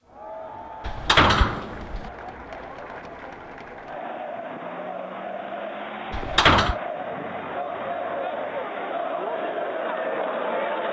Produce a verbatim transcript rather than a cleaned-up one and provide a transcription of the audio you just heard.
(no speech)